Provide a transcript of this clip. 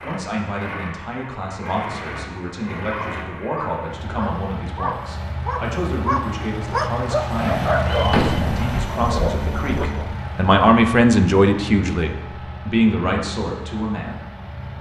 Once I invited the entire class of officers who were attending lectures at the War College to come on one of these walks. I chose a route which gave us the hardest climb and the deepest crossings of the creek, and my army friends enjoyed it hugely, being the right sort to a man.